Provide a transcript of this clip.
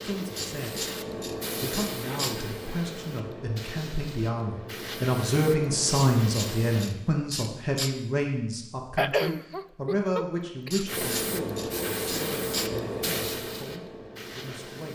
Instead, we come now to the question of encamping the army and observing signs of the enemy. Winds of heavy rains up country, a river which you wish to